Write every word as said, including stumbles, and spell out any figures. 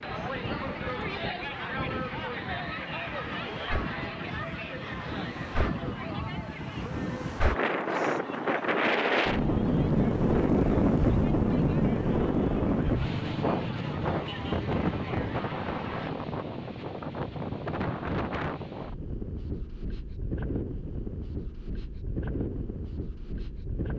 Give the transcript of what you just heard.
(no speech)